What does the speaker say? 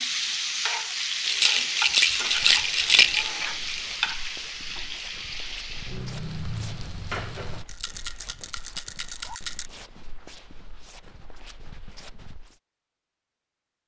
(no speech)